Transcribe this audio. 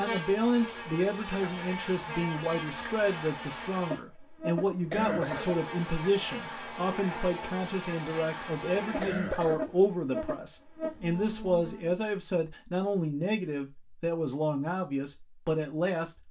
On the balance, the advertising interest being wider spread was the stronger, and what you got was a sort of imposition, often quite conscious and direct, of advertising power over the press. And this was, as I have said, not only negative, that was long obvious, but at last